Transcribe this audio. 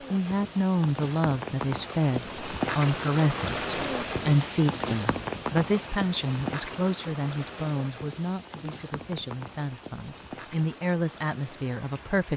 He hath known the love that is fed on caresses and feeds them. But this passion that was closer than his bones was not to be superficially satisfied. In the airless atmosphere of a perfect